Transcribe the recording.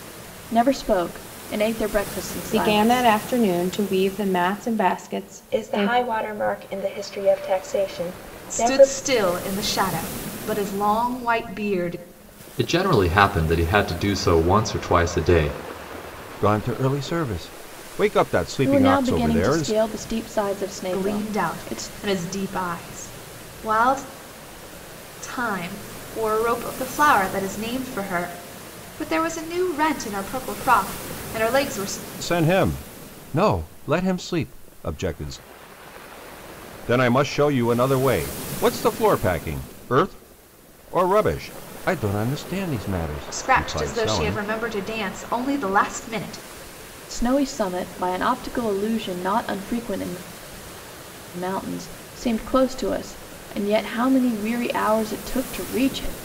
never spoke, and ate their breakfast in silence. Began that afternoon to weave the mats and baskets. Is the high water mark in the history of taxation. Stood still in the shadow, but his long white beard. It generally happened that he had to do so once or twice a day. Gone to early service. Wake up that sleeping ox over there. We were now beginning to scale the steep sides of Snakeville. Gleamed out in his deep eyes. Wild Thyme wore a rope of the flower that is named for her. But there was a new rent in her purple frock, and her legs were... Send him. No, let him sleep, objected. Then I must show you another way. What's the floor packing? Earth or rubbish? I don't understand these matters. Scratched as though she had remembered to dance only the last minute. Snowy Summit, by an optical illusion not unfrequent in the mountains, seemed close to us, and yet how many weary hours it took to reach it!